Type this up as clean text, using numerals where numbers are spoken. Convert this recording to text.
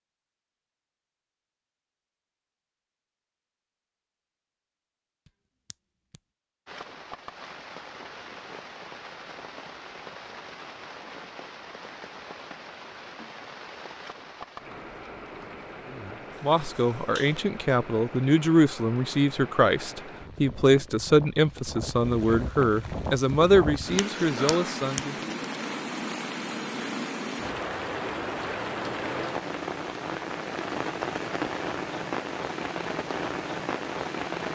Moscow, our ancient capital, the New Jerusalem, receives her Christ. He placed a sudden emphasis on the word her. As a mother receives her zealous son